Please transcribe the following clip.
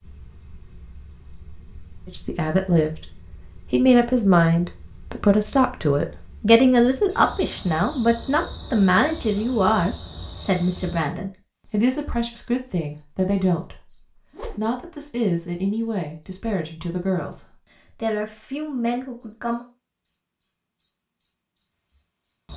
The abbot lived. He made up his mind to put a stop to it. "Getting a little uppish now, but not the manager you are," said Mr. Brandon. "It is a precious good thing that they don't. Not that this is in any way disparaging to the girls. There are few men who could come